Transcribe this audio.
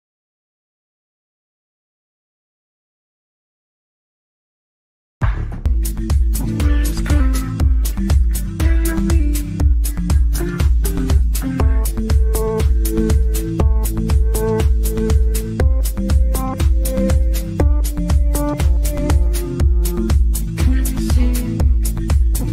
(no speech)